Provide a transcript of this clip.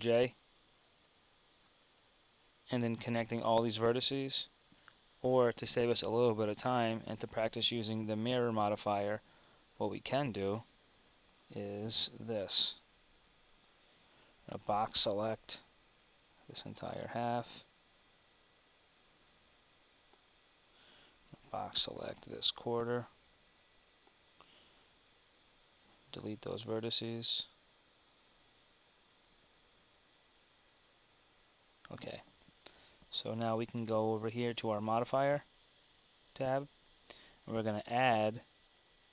J, and then connecting all these vertices, or to save us a little bit of time and to practice using the mirror modifier, what we can do is this. A box select this entire half, box select this quarter, delete those vertices. Okay, so now we can go over here to our modifier tab, and we're going to add